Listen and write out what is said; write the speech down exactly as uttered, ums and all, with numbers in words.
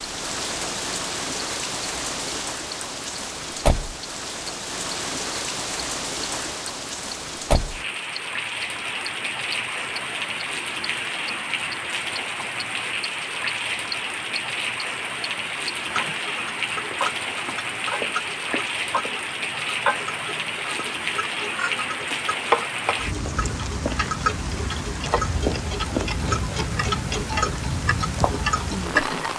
(no speech)